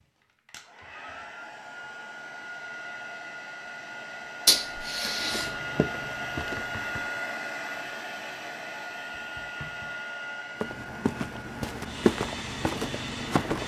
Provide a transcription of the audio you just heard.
(no speech)